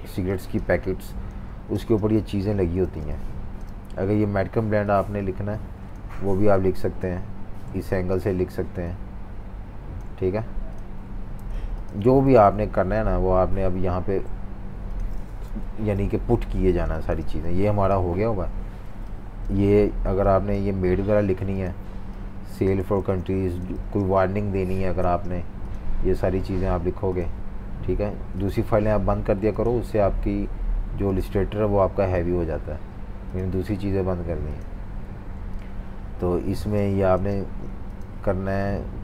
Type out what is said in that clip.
Cigarettes की packets, उसके ऊपर ये चीज़ें लगी होती हैं। अगर ये मेडिकम ब्रांड आपने लिखना है वो भी आप लिख सकते हैं, इस एंगल से लिख सकते हैं, ठीक है। जो भी आपने करना है ना वो आपने अब यहाँ पे यानी कि पुट किए जाना है सारी चीज़ें। ये हमारा हो गया होगा। ये अगर आपने ये मेड वगैरह लिखनी है, सेल फॉर कंट्रीज़, कोई वार्निंग देनी है अगर आपने, ये सारी चीज़ें आप लिखोगे, ठीक है। दूसरी फाइलें आप बंद कर दिया करो, उससे आपकी जो इलस्ट्रेटर है वो आपका हैवी हो जाता है, लेकिन दूसरी चीज़ें बंद करनी है। तो इसमें ये आपने करना है